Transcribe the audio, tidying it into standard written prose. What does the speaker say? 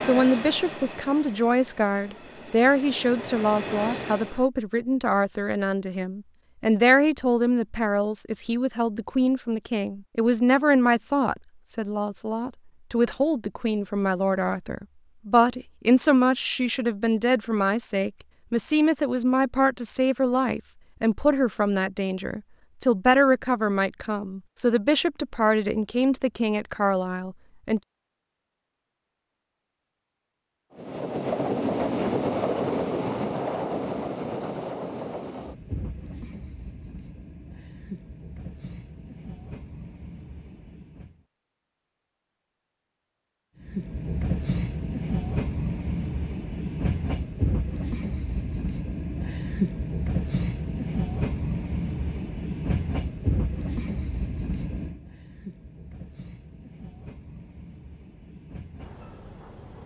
So when the bishop was come to Joyous-Gard, there he showed Sir Launcelot how the Pope had written to Arthur and unto him. And there he told him the perils if he withheld the queen from the king. It was never in my thought, said Launcelot, to withhold the queen from my lord Arthur. But, insomuch she should have been dead for my sake, meseemeth it was my part to save her life, and put her from that danger, till better recover might come. So the bishop departed and came to the king at Carlisle, and